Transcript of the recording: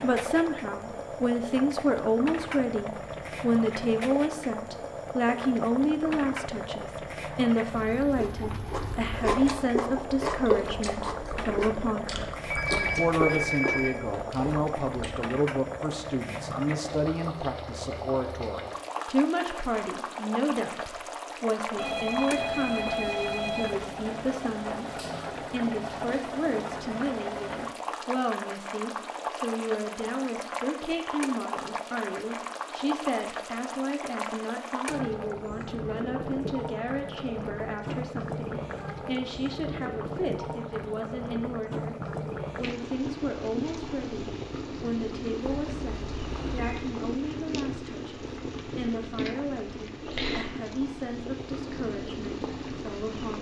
But somehow, when things were almost ready, when the table was set, lacking only the last touches, and the fire lighted, a heavy sense of discouragement fell upon her. A quarter of a century ago, Conwell published a little book for students on the study and practice of oratory. Too much party, no doubt, was his inward commentary when he received the summons, and his first words to Milly were, "Well, Missy, so you are down with fruitcake and molly, are you?" She said, as like as not somebody would want to run up into garret chamber after something, and she should have a fit if it wasn't in order. When things were almost ready, when the table was set, lacking only the last touches, and the fire lighted, a heavy sense of discouragement fell upon her.